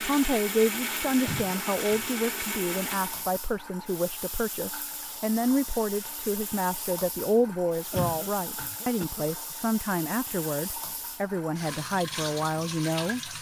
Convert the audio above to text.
Pompey gave each to understand how old he was to be when asked by persons who wished to purchase, and then reported to his master that the old boys were all right. Hiding place. Some time afterward, everyone had to hide for a while, you know,